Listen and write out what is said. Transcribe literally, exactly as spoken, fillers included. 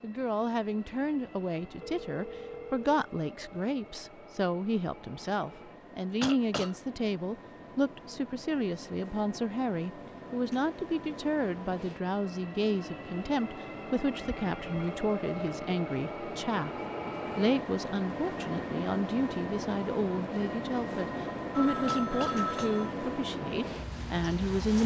The girl, having turned away to titter, forgot Lake's grapes, so he helped himself, and leaning against the table, looked superciliously upon Sir Harry, who was not to be deterred by the drowsy gaze of contempt with which the captain retorted his angry chaff. Lake was unfortunately on duty beside old Lady Chelford, whom it was important to propitiate, and who was in the